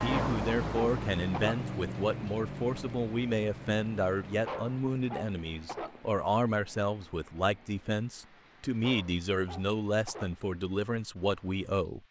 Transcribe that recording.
He who therefore can invent with what more forcible we may offend our yet unwounded enemies, or arm ourselves with like defense, to me deserves no less than for deliverance what we owe.